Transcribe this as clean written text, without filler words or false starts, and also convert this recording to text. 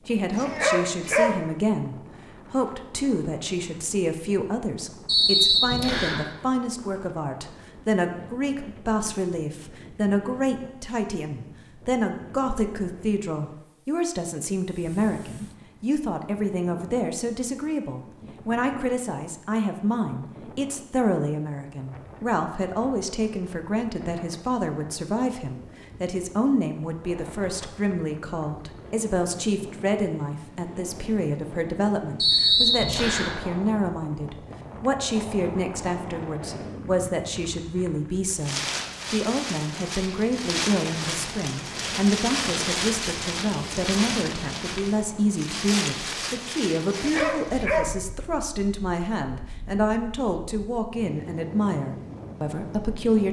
She had hoped she should see him again. Hoped, too, that she should see a few others. It's finer than the finest work of art, then a Greek bas-relief, then a great Titian, then a Gothic cathedral. Yours doesn't seem to be American. You thought everything over there so disagreeable. When I criticize, I have mine. It's thoroughly American. Ralph had always taken for granted that his father would survive him, that his own name would be the first grimly called. Isabel's chief dread in life, at this period of her development, was that she should appear narrow-minded. What she feared next afterwards was that she should really be so. The old man had been gravely ill in the spring, and the doctors had whispered to Ralph that another attack would be less easy to deal with. The key of a beautiful edifice is thrust into my hand, and I am told to walk in and admire. However, a peculiar